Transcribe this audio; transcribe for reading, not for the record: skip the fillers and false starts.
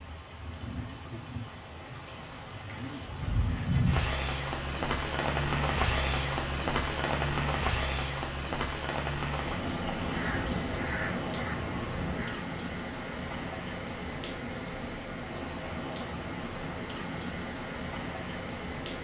(no speech)